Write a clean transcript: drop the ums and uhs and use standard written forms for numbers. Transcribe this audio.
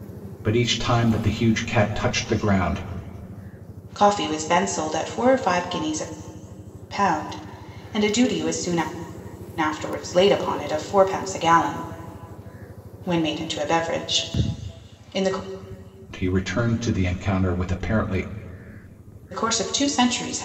But each time that the huge cat touched the ground, coffee was then sold at 4 or 5 guineas a pound, and a duty was soon afterwards laid upon it of 4 pence a gallon, when made into a beverage. He returned to the encounter with apparently the course of 2 centuries